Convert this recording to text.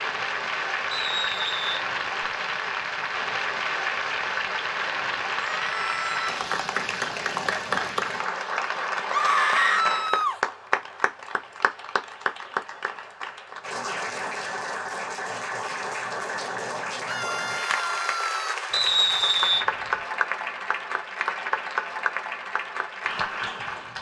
(no speech)